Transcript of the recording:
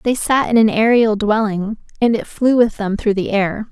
They sat in an aerial dwelling, and it flew with them through the air.